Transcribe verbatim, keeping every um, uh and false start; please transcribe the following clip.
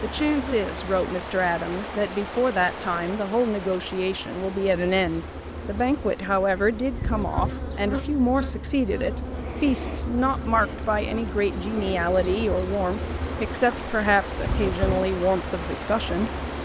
The chance is, wrote Mister Adams, that before that time the whole negotiation will be at an end. The banquet, however, did come off, and a few more succeeded it, feasts not marked by any great geniality or warmth, except perhaps occasionally warmth of discussion.